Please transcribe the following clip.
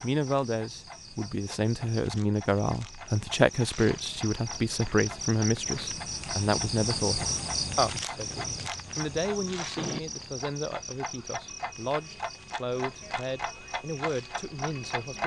Mina Valdez would be the same to her as Mina Garral, and to check her spirits she would have to be separated from her mistress, and that was never thought of. Oh, thank you. From the day when you received me at the Fazenda of Iquitos, lodged, clothed, fed, in a word, took me in so hospitably.